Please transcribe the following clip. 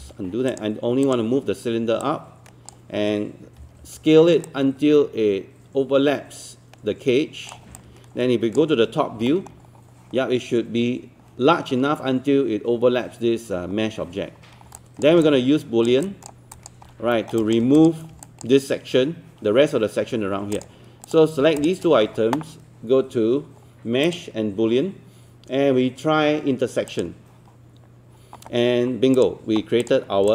undo that. I only want to move the cylinder up and scale it until it overlaps the cage. Then if we go to the top view, yeah, it should be large enough until it overlaps this mesh object. Then we're going to use Boolean, right, to remove this section, the rest of the section around here. So select these two items, go to Mesh and Boolean, and we try intersection. And bingo, we created our